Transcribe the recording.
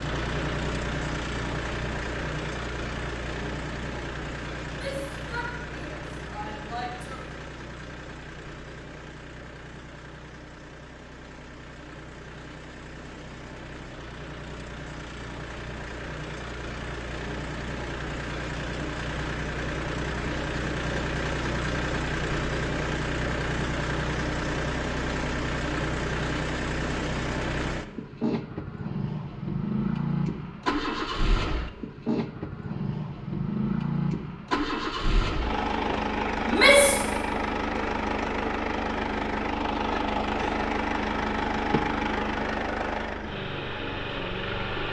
(no speech)